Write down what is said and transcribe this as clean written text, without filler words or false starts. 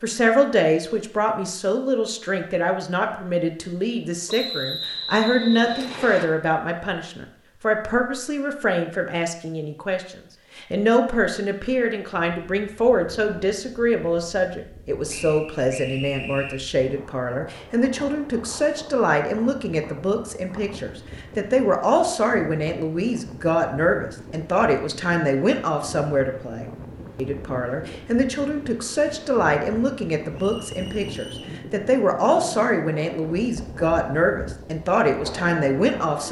for several days, which brought me so little strength that I was not permitted to leave the sick room, I heard nothing further about my punishment, for I purposely refrained from asking any questions, and no person appeared inclined to bring forward so disagreeable a subject. It was so pleasant in Aunt Martha's shaded parlor, and the children took such delight in looking at the books and pictures, that they were all sorry when Aunt Louise got nervous and thought it was time they went off somewhere to play. Parlor, and the children took such delight in looking at the books and pictures that they were all sorry when Aunt Louise got nervous and thought it was time they went off